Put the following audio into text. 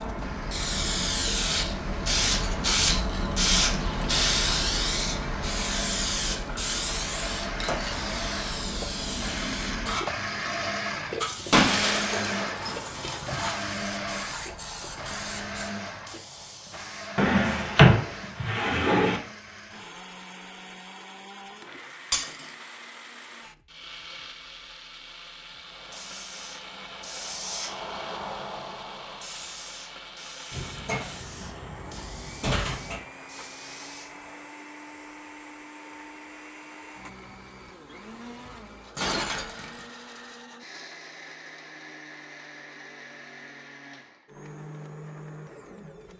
(no speech)